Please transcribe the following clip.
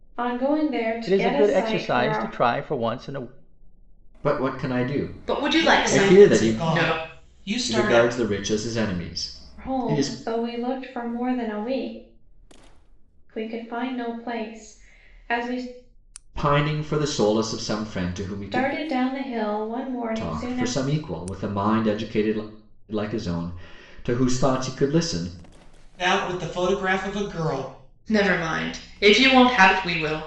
On going there to It is a good exercise to try for once in a... But what can I do? But would you like some? I fear that he regards the rich as his enemies. Holmes, though we looked for more than a week, we could find no place. As we pining for the solace of some friend to whom he started down the hill one morning talk, for some equal with a mind educated like his own, to whose thoughts he could listen. Out with the photograph of a girl. Never mind. If you won't have it, we will.